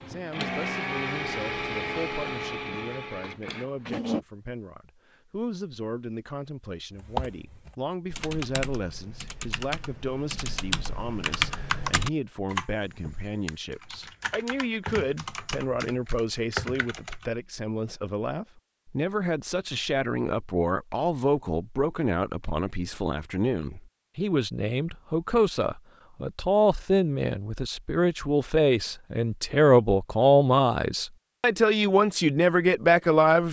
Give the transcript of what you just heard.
Sam is thus submitting himself to the full partnership of the Enterprise met no objection from Penrod, who was absorbed in the contemplation of Whitey. Long before his adolescence, his lack of domesticity was ominous, and he had formed bad companionships. "I knew you could," Penrod interposed hastily, with the pathetic semblance of a laugh. Never had such a shattering uproar, all vocal, broken out upon a peaceful afternoon. He was named Hokosa, a tall, thin man with a spiritual face and terrible calm eyes. "I tell you once you'd never get back alive